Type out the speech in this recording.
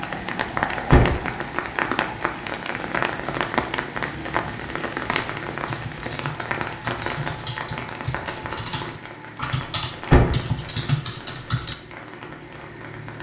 (no speech)